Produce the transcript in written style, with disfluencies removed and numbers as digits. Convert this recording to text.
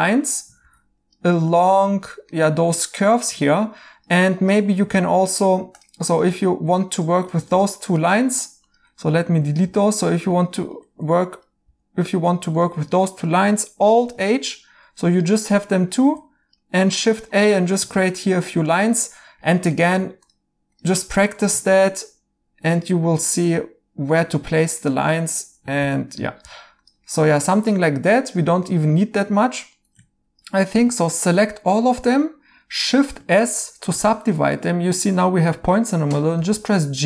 lines along those curves here. And maybe you can also, so if you want to work with those 2 lines, so let me delete those. So if you want to work with those 2 lines, Alt H, so you just have them 2, and Shift A and just create here a few lines. And again, just practice that and you will see where to place the lines. And so something like that. We don't even need that much, I think. So select all of them, Shift S to subdivide them. You see now we have points in the middle, and just press G